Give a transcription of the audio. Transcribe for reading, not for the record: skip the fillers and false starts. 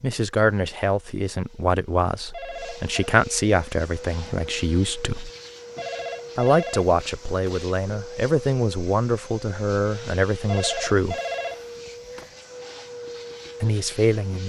Mrs. Gardner's health isn't what it was, and she can't see after everything like she used to. I liked to watch a play with Lena. Everything was wonderful to her, and everything was true. And he's failing in